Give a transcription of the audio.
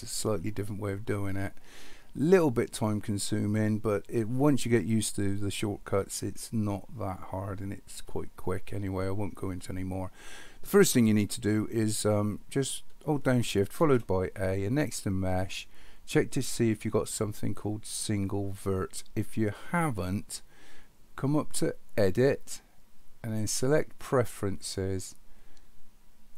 a slightly different way of doing it. Little bit time consuming, but once you get used to the shortcuts, it's not that hard and it's quite quick. Anyway, I won't go into any more. The first thing you need to do is just hold down Shift followed by A, and next to Mesh, check to see if you've got something called Single Vert. If you haven't, come up to Edit and then select Preferences,